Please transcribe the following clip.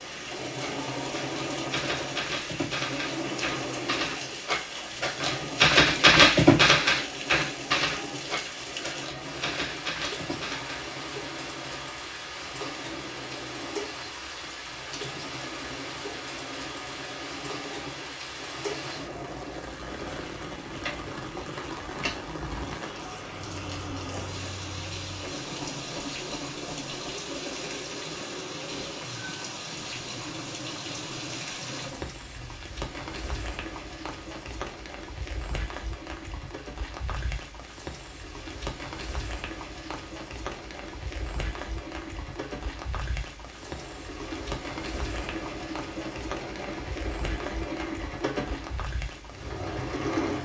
(no speech)